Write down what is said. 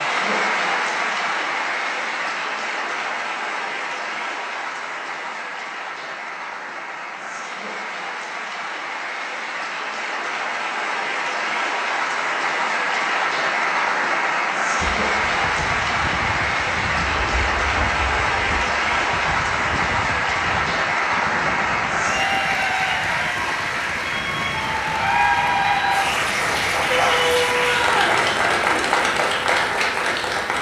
(no speech)